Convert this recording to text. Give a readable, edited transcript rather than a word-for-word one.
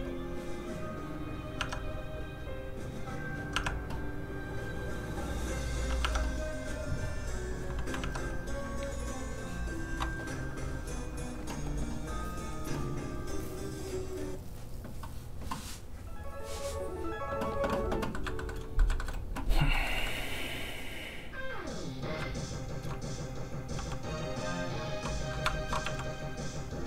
(no speech)